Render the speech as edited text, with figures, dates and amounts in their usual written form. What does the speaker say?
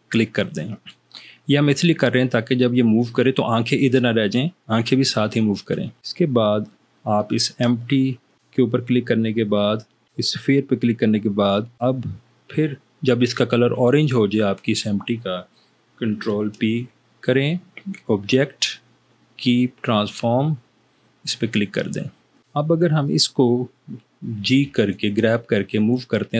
Click कर दें। ये हम इसलिए कर रहे हैं ताकि जब ये मूव करे तो आंखें इधर ना रह जाएं, आंखें भी साथ ही मूव करें। इसके बाद आप इस एम्प्टी के ऊपर क्लिक करने के बाद, इस स्फीयर पे क्लिक करने के बाद, अब फिर जब इसका कलर ऑरेंज हो जाए आपकी इस एम्प्टी का, Ctrl+P करें, ऑब्जेक्ट कीप ट्रांसफॉर्म, इस पर क्लिक कर दें। अब अगर हम इसको जी करके ग्रैब करके मूव करते हैं